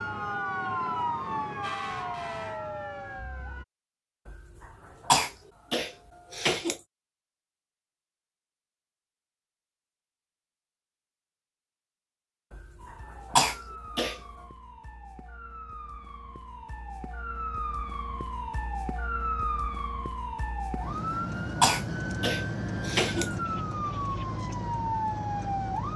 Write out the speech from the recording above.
(no speech)